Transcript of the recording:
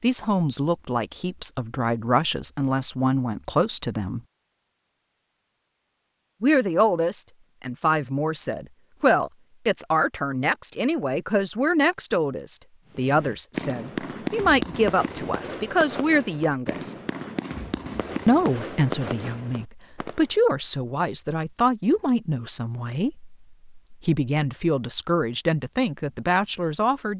These homes looked like heaps of dried rushes unless one went close to them. "We're the oldest," and 5 more said. "Well, it's our turn next anyway, 'cause we're next oldest." The others said, "You might give up to us because we're the youngest." "No," answered the young Mink, "but you are so wise that I thought you might know some way." He began to feel discouraged and to think that the bachelor's offer